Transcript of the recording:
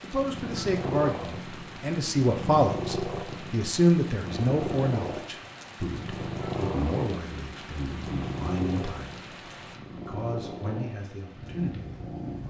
Suppose for the sake of argument, and to see what follows, we assume that there is no foreknowledge, food would be more widely extended than the wine entirely, because when he has the opportunity,